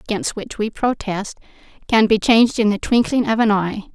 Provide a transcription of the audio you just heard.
against which we protest, can be changed in the twinkling of an eye.